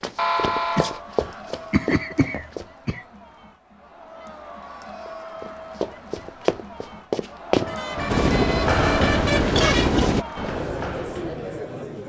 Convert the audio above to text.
(no speech)